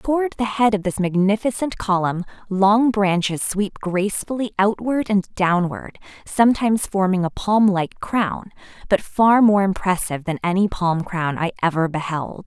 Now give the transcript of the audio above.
Toward the head of this magnificent column, long branches sweep gracefully outward and downward, sometimes forming a palm-like crown, but far more impressive than any palm crown I ever beheld.